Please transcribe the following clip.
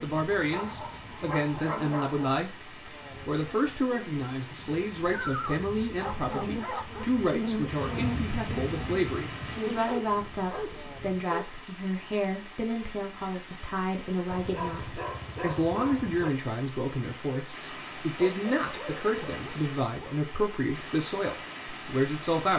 The barbarians, again says M. Laboulaye, were the first to recognize the slave's rights of family and property, two rights which are incompatible with slavery. She was rather wrapped up than dressed, and her hair, thin and pale colored, was tied in a ragged knot. As long as the German tribes dwelt in their forests, it did not occur to them to divide and appropriate the soil. Wears itself out.